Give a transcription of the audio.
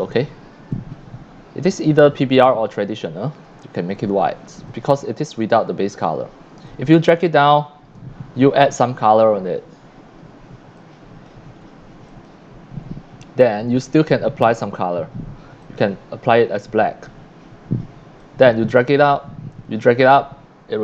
Okay. It is either PBR or traditional. You can make it white because it is without the base color. If you drag it down, you add some color on it. Then you still can apply some color. You can apply it as black. Then you drag it out, it